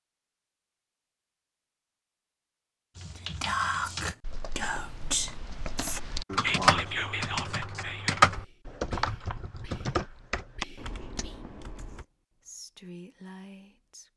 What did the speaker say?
Dark goat. Street lights.